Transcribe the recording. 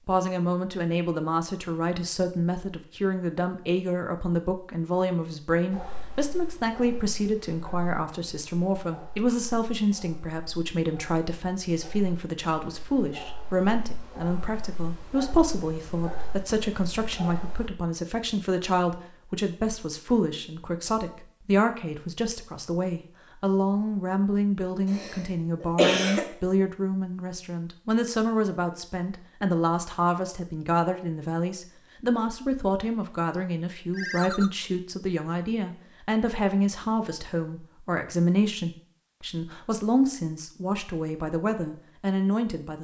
pausing a moment to enable the master to write his certain method of curing the dumb ager upon the book and volume of his brain, Mr. McSnagley proceeded to inquire after Sister Morpher. It was a selfish instinct, perhaps, which made him try to fancy his feeling for the child was foolish, romantic, and unpractical. It was possible, he thought, that such a construction might be put upon his affection for the child, which at best was foolish and quixotic. The arcade was just across the way, a long, rambling building containing a bar-room, billiard-room, and restaurant. When the summer was about spent, and the last harvest had been gathered in the valleys, the master bethought him of gathering in a few ripened shoots of the young idea, and of having his harvest home, or examination, was long since washed away by the weather, and anointed by the